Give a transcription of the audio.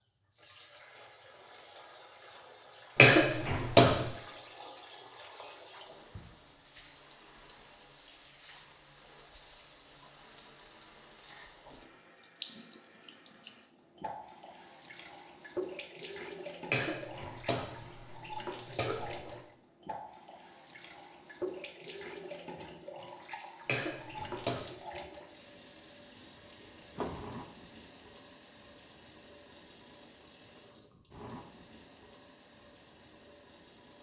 (no speech)